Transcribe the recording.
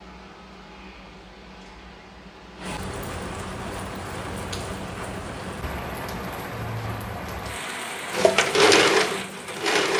(no speech)